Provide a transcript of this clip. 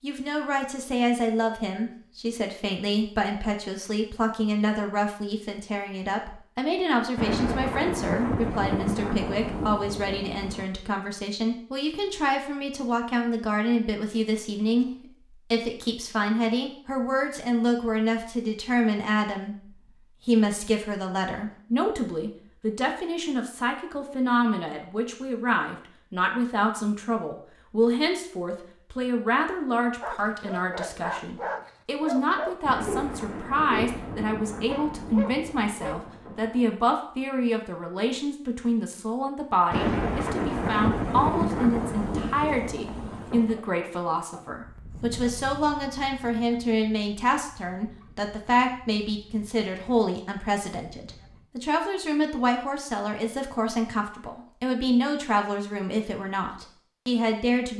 You've no right to say as I love him, she said faintly, but impetuously, plucking another rough leaf and tearing it up. I made an observation to my friend, sir, replied Mr. Pickwick, always ready to enter into conversation. Will you contrive for me to walk out in the garden a bit with you this evening, if it keeps fine, Hetty? Her words and look were enough to determine Adam. He must give her the letter. Notably, the definition of psychical phenomena at which we arrived, not without some trouble, will henceforth play a rather large part in our discussion. It was not without some surprise that I was able to convince myself that the above theory of the relations between the soul and the body is to be found almost in its entirety in the great philosopher. Which was so long a time for him to remain taciturn that the fact may be considered wholly unprecedented. The traveler's room at the White Horse Cellar is of course uncomfortable. It would be no traveler's room if it were not. He had dared to